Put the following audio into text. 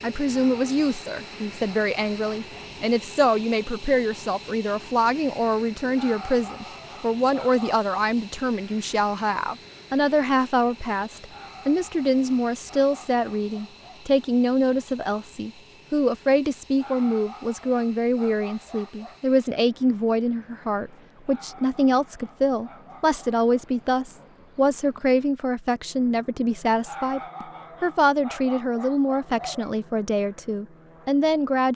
"I presume it was you, sir," he said very angrily, "and if so, you may prepare yourself for either a flogging or a return to your prison. For one or the other I am determined you shall have." Another half-hour passed, and Mr. Dinsmore still sat reading, taking no notice of Elsie, who, afraid to speak or move, was growing very weary and sleepy. There was an aching void in her heart, which nothing else could fill. Must it always be thus? Was her craving for affection never to be satisfied? Her father treated her a little more affectionately for a day or two, and then gradually